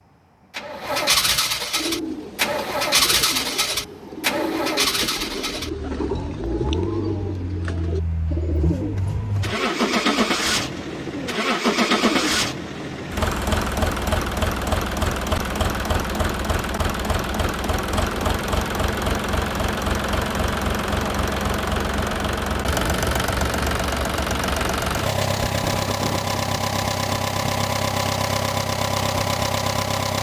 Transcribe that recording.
(no speech)